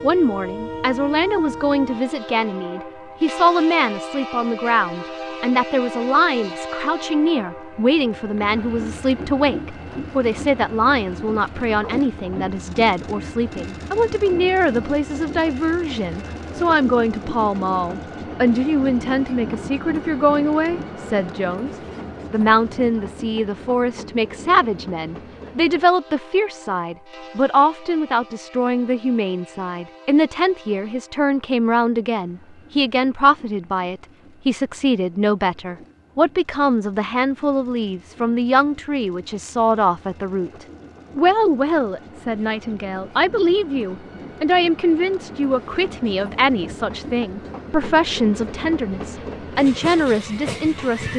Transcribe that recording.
One morning, as Orlando was going to visit Ganymede, he saw a man asleep on the ground, and that there was a lioness crouching near, waiting for the man who was asleep to wake. For they say that lions will not prey on anything that is dead or sleeping. I want to be near the places of diversion, so I'm going to Pall Mall. And do you intend to make a secret if you're going away? Said Jones. The mountain, the sea, the forest make savage men. They develop the fierce side, but often without destroying the humane side. In the 10th year, his turn came round again. He again profited by it. He succeeded no better. What becomes of the handful of leaves from the young tree which is sawed off at the root? Well, well, said Nightingale, I believe you, and I am convinced you acquit me of any such thing. Professions of tenderness and generous disinterested